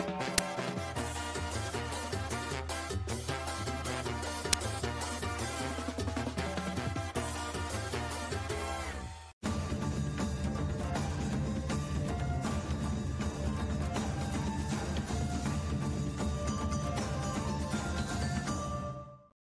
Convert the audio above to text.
(no speech)